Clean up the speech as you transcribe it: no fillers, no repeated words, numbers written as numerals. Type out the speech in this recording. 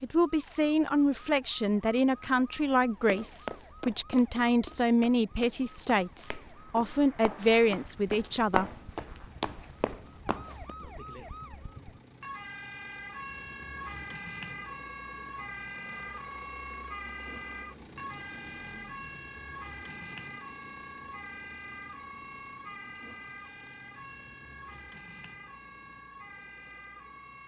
It will be seen on reflection that in a country like Greece, which contained so many petty states, often at variance with each other,